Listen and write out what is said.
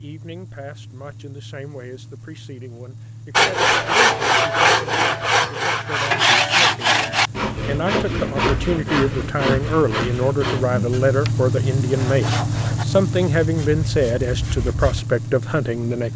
evening passed much in the same way as the preceding one, except and I took the opportunity of retiring early in order to write a letter for the Indian Mail, something having been said as to the prospect of hunting the next